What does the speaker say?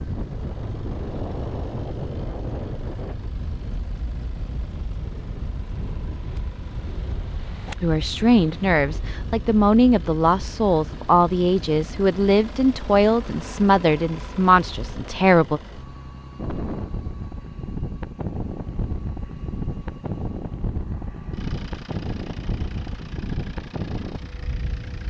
through our strained nerves, like the moaning of the lost souls of all the ages who had lived and toiled and smothered in this monstrous and terrible.